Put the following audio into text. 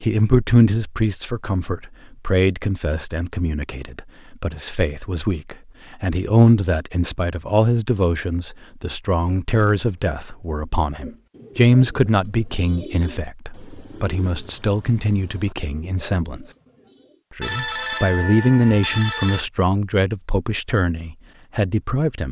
He importuned his priests for comfort, prayed, confessed, and communicated, but his faith was weak, and he owned that, in spite of all his devotions, the strong terrors of death were upon him. James could not be king in effect, but he must still continue to be king in semblance. By relieving the nation from the strong dread of popish tyranny, had deprived him